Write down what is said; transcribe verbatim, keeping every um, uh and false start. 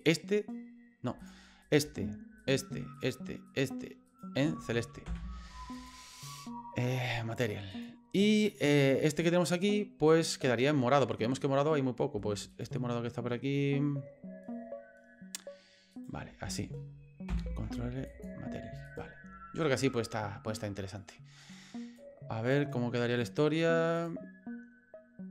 Este, no, este, este, este, este, en celeste. Eh, material. Y eh, este que tenemos aquí, pues quedaría en morado, porque vemos que morado hay muy poco. Pues este morado que está por aquí. Vale, así. Control material. Vale. Yo creo que así puede estar, puede estar interesante. A ver cómo quedaría la historia.